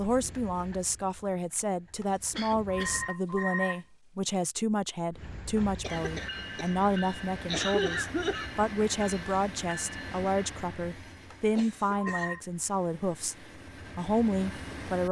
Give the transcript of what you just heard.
The horse belonged, as Scaufflaire had said, to that small race of the Boulonnais, which has too much head, too much belly, and not enough neck and shoulders, but which has a broad chest, a large crupper, thin, fine legs, and solid hoofs, a homely, but a